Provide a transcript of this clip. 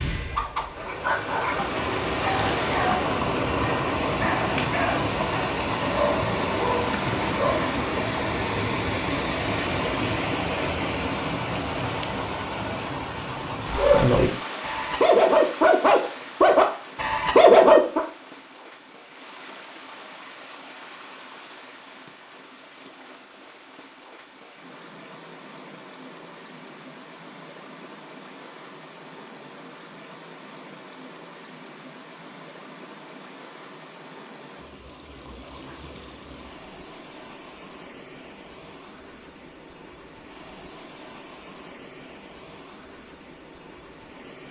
(no speech)